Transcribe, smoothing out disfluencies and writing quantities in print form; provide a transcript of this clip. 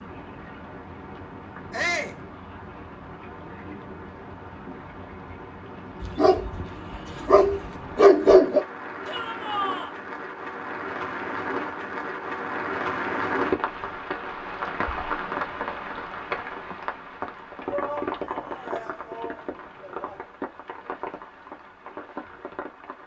Hey!